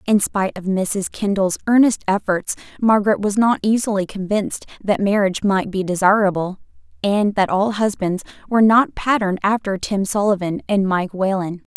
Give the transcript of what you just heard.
In spite of Mrs. Kendall's earnest efforts, Margaret was not easily convinced that marriage might be desirable, and that all husbands were not patterned after Tim Sullivan and Mike Whalen.